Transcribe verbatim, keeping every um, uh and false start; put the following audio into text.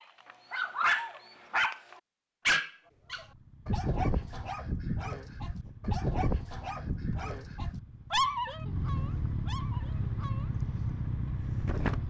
Mm.